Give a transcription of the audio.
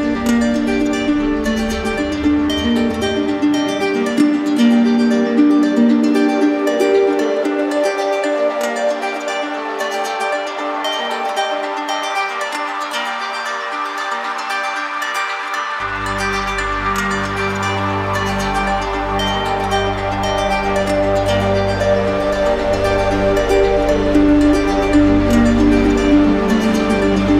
(no speech)